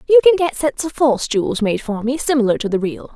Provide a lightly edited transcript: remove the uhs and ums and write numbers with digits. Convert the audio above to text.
You can get sets of false jewels made for me, similar to the real.